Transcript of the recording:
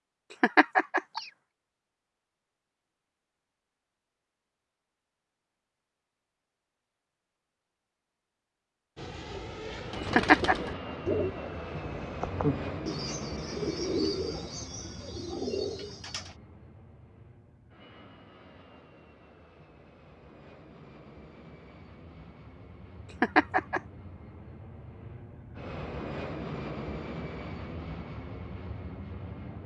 (no speech)